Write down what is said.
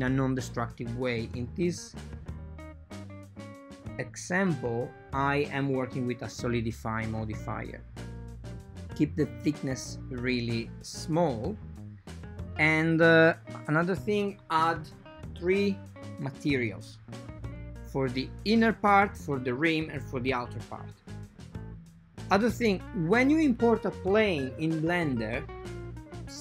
in a non-destructive way. In this example, I am working with a solidify modifier. Keep the thickness really small. And another thing, add 3 materials for the inner part, for the rim, and for the outer part. Other thing, when you import a plane in Blender,